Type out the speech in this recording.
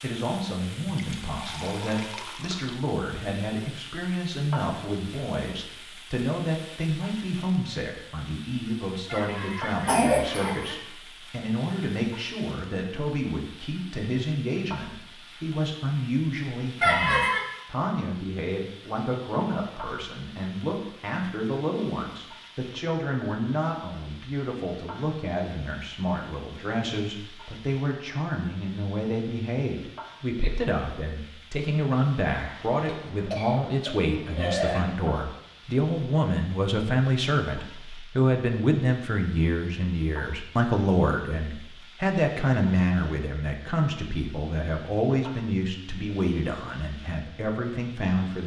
It is also more than possible that Mr. Lord had had experience enough with boys to know that they might be homesick on the eve of starting to travel in the circus. And in order to make sure that Toby would keep to his engagement, he was unusually kind. Tanya behaved like a grown-up person and looked after the little ones. The children were not only beautiful to look at in their smart little dresses, but they were charming in the way they behaved. We picked it up and, taking a run back, brought it with all its weight against the front door. The old woman was a family servant who had been with them for years and years, like a lord, and had that kind of manner with him that comes to people that have always been used to be waited on and have everything found for